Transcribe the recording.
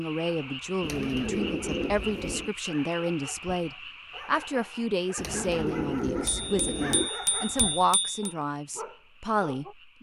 array of the jewelry and trinkets of every description therein displayed. After a few days of sailing on the exquisite lake, and some walks and drives, Polly,